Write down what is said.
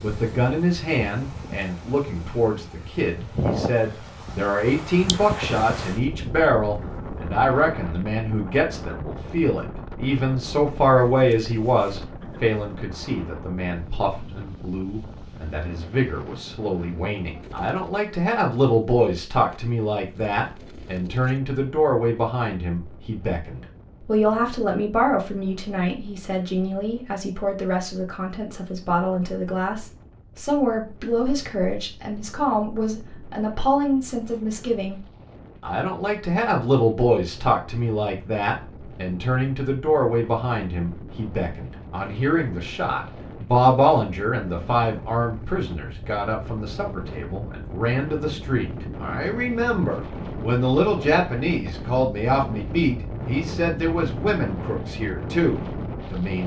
With the gun in his hand and looking towards the kid, he said, "There are 18 buckshots in each barrel, and I reckon the man who gets them will feel it." Even so far away as he was, Phelan could see that the man puffed and blew, and that his vigor was slowly waning. "I don't like to have little boys talk to me like that." And turning to the doorway behind him, he beckoned. "Well, you'll have to let me borrow from you tonight," he said genially, as he poured the rest of the contents of his bottle into the glass. Somewhere below his courage and his calm was an appalling sense of misgiving. "I don't like to have little boys talk to me like that." And turning to the doorway behind him, he beckoned. On hearing the shot, Bob Ollinger and the 5 armed prisoners got up from the supper table and ran to the street. "I remember when the little Japanese called me off me beat, he said there was women crooks here too," the main